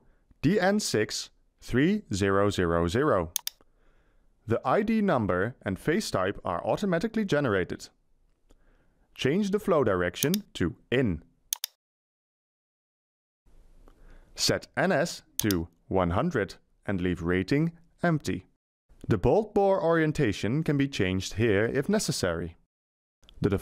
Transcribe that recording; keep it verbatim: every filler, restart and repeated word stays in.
D N six three zero zero zero. The I D number and face type are automatically generated. Change the flow direction to in. Set N S to one hundred and leave rating empty. The bolt bore orientation can be changed here if necessary.